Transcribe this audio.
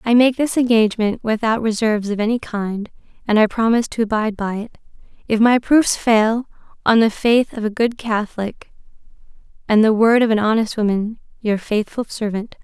I make this engagement without reserves of any kind, and I promise to abide by it. If my proofs fail, on the faith of a good Catholic and the word of an honest woman, your faithful servant,